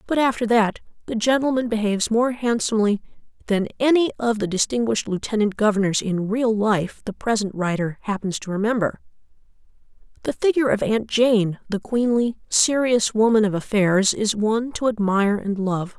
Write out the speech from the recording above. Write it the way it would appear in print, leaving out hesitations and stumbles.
But after that, the gentleman behaves more handsomely than any of the distinguished lieutenant governors in real life the present writer happens to remember. The figure of Aunt Jane, the queenly, serious woman of affairs, is one to admire and love.